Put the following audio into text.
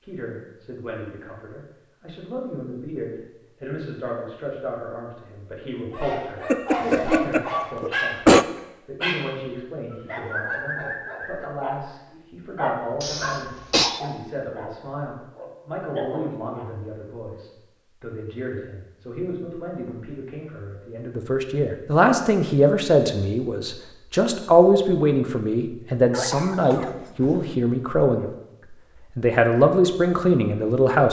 "Peter," said Wendy to comfort her, "I should love you in the beard," and Mrs. Darling stretched out her arms to him, but he repulsed her. "Oh, Peter!" exclaimed Patsy, but even when she explained he could not remember. But alas, he forgot all about it. Wendy said it with a smile. Michael believed longer than the other boys, though they jeered at him, so he was with Wendy when Peter came for her at the end of the first year. The last thing he ever said to me was, "Just always be waiting for me, and then some night you will hear me crowing." And they had a lovely spring cleaning in the little house